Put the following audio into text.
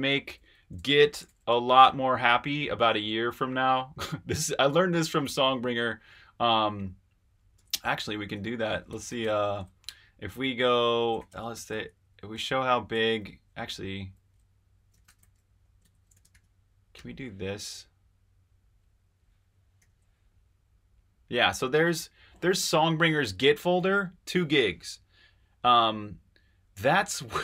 make Git a lot more happy about a year from now. I learned this from Songbringer. Actually, we can do that. Let's see. If we go, let's say, if we show how big, actually, can we do this? Yeah, so there's Songbringer's Git folder, 2 gigs. That's